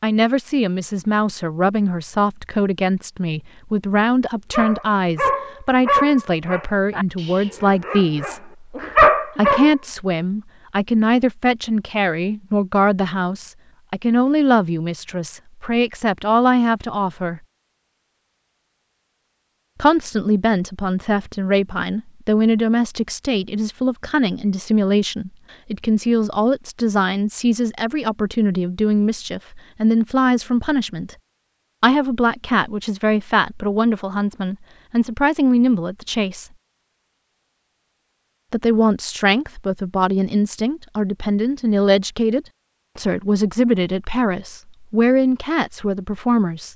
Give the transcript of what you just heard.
I never see a Mrs. Mouser rubbing her soft coat against me with round upturned eyes, but I translate her purr into words like these. I can't swim, I can neither fetch and carry, nor guard the house. I can only love you, mistress. Pray accept all I have to offer. Constantly bent upon theft and rapine, though in a domestic state it is full of cunning and dissimulation. It conceals all its designs, seizes every opportunity of doing mischief, and then flies from punishment. I have a black cat which is very fat but a wonderful huntsman, and surprisingly nimble at the chase. That they want strength, both of body and instinct, are dependent and ill-educated. The concert was exhibited at Paris, wherein cats were the performers.